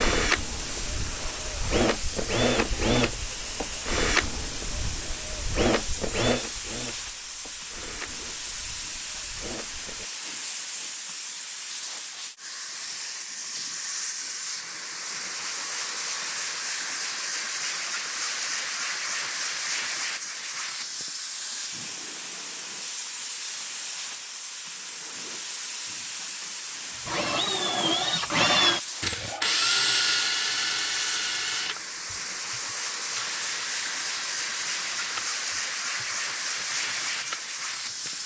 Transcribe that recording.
(no speech)